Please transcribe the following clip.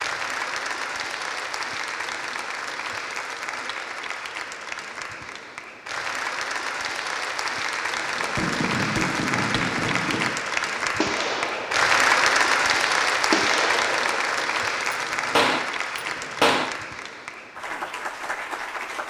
(no speech)